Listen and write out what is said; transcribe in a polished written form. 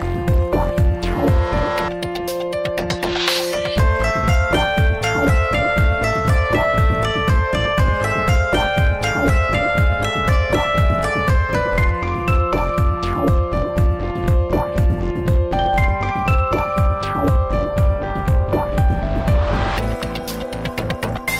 (no speech)